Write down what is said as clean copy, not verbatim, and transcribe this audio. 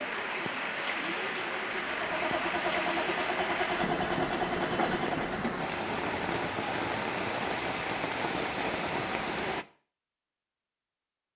(no speech)